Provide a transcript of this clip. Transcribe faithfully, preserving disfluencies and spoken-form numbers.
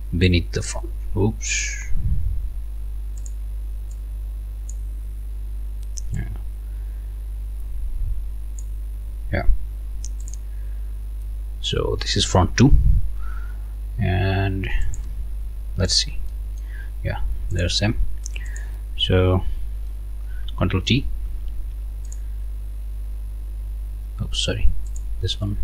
beneath the font. Oops. Yeah. Yeah. So this is font two, and let's see. Yeah, there's M. So Control T. Oh, sorry, this one.